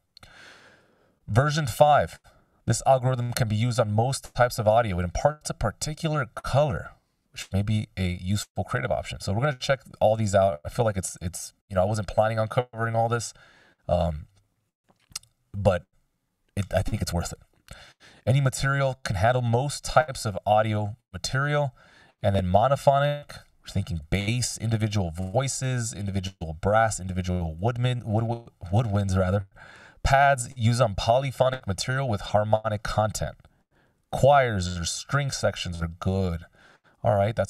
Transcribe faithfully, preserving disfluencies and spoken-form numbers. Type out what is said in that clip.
Version five. This algorithm can be used on most types of audio. It imparts a particular color, which may be a useful creative option. So we're going to check all these out. I feel like it's, it's you know, I wasn't planning on covering all this, um, but it, I think it's worth it. Any material can handle most types of audio material. And then monophonic, we're thinking bass, individual voices, individual brass, individual woodwind, wood, woodwinds rather. Pads used on polyphonic material with harmonic content. Choirs or string sections are good. All right, that's